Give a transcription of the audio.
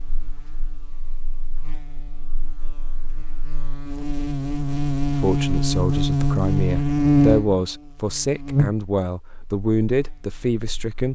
Fortunate soldiers of the Crimea, there was, for sick and well, the wounded, the fever-stricken,